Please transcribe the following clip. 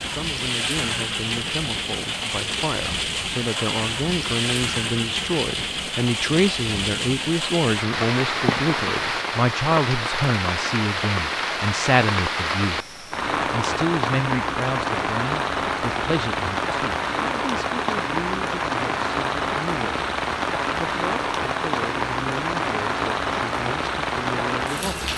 Some of them again have been metamorphosed by fire, so that their organic remains have been destroyed, and the traces of their aqueous origin almost obliterated. My childhood's home I see again, and sadden with the view, and still as memory crowds the brain, with pleasure in it too. These people really did not see anywhere. The blood of the Lord is a million years that should once be familiar with us.